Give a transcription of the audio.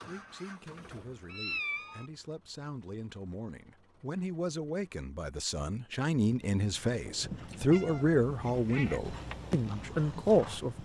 Sleep soon came to his relief, and he slept soundly until morning, when he was awakened by the sun shining in his face through a rear hall window. Change and course of